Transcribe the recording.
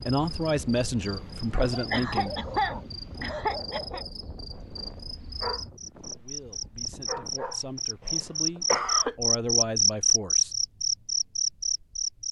an authorized messenger from President Lincoln will be sent to Fort Sumter peaceably or otherwise by force.